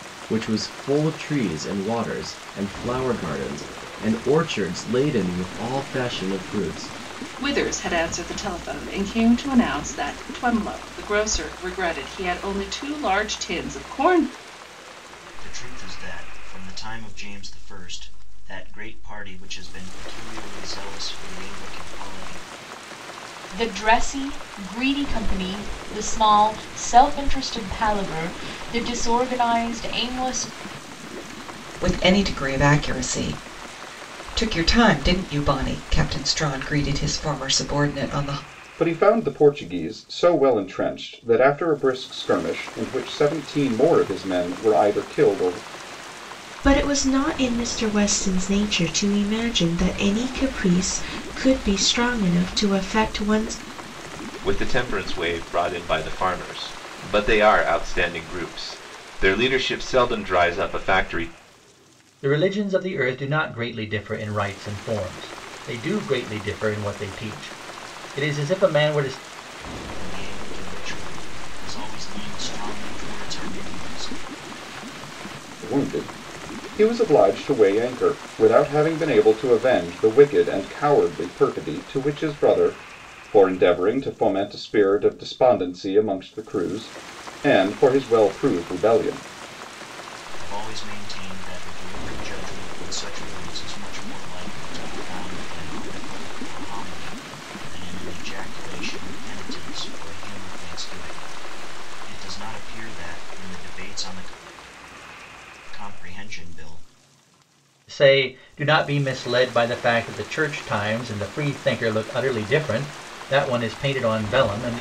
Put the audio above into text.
which was full of trees and waters, and flower gardens, and orchards laden with all fashion of fruits. Withers had answered the telephone and came to announce that Twemlow, the grocer, regretted he had only 2 large tins of corn. The truth is that, from the time of James I, that great party which has been peculiarly zealous for the Anglican polity, the dressy, greedy company, the small, self-interested palaver, the disorganized, aimless, with any degree of accuracy. Took your time, didn't you, Bonnie? Captain Strawn greeted his former subordinate on the... But he found the Portuguese so well entrenched that after a brisk skirmish, in which 17 more of his men were either killed or... But it was not in Mr. Weston's nature to imagine that any caprice could be strong enough to affect one's... With the temperance wave brought in by the farmers. But they are outstanding groups. Their leadership seldom dries up a factory. The religions of the earth do not greatly differ in rites and forms. They do greatly differ in what they teach. It is as if a man were to... The Anglican ritual has always leaned strongly towards her rituals. Wounded, he was obliged to weigh anchor, without having been able to avenge the wicked and cowardly perfidy to which his brother, for endeavoring to foment a spirit of despondency amongst the crews, and for his well-proved rebellion. I've always maintained that her deliberate judgment in such words is much more likely to be found in a critical homily than in an ejaculation of penitence or a hymn of thanksgiving. It does not appear that, in the debates on the Comprehension Bill, say, do not be misled by the fact that the Church Times and the Free Thinker look utterly different. That one is painted on vellum, and